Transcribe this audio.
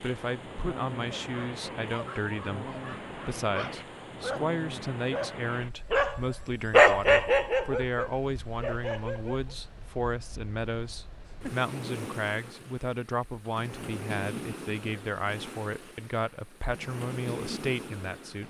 but if I put on my shoes, I don't dirty them. Besides, squires to knights errant mostly drink water, for they are always wandering among woods, forests and meadows, mountains and crags, without a drop of wine to be had if they gave their eyes for it, and got a patrimonial estate in that suit.